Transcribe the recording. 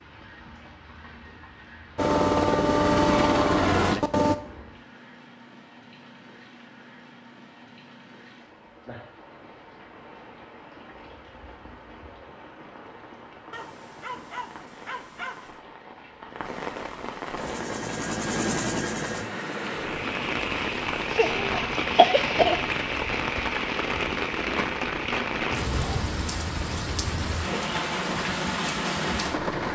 (no speech)